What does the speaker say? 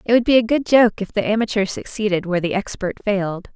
It would be a good joke if the amateur succeeded where the expert failed.